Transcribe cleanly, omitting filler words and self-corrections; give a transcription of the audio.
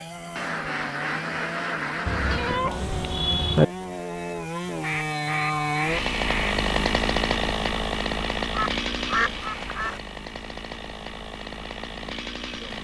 (no speech)